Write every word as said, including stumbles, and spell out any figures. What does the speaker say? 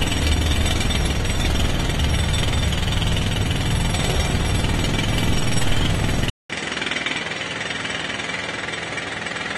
(no speech)